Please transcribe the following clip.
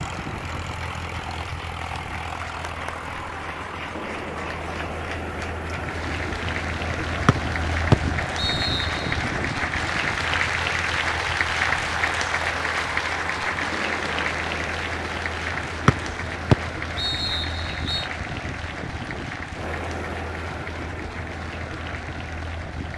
(no speech)